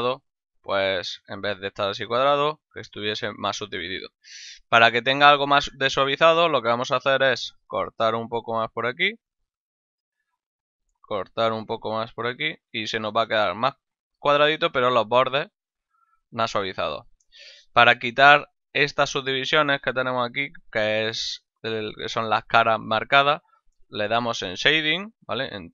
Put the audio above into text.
pues en vez de estar así cuadrado, que estuviese más subdividido. Para que tenga algo más de suavizado, lo que vamos a hacer es cortar un poco más por aquí, cortar un poco más por aquí, y se nos va a quedar más cuadradito, pero los bordes más suavizados. Para quitar estas subdivisiones que tenemos aquí, que son las caras marcadas, le damos en Shading, ¿vale? En